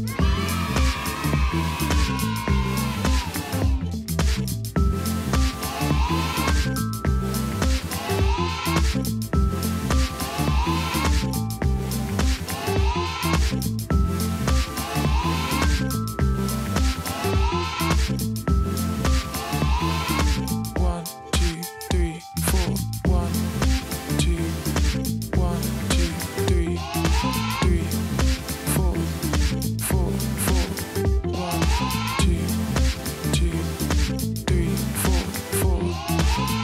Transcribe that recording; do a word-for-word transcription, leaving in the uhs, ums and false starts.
(no speech)